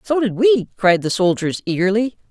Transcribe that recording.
"So did we," cried the soldiers eagerly.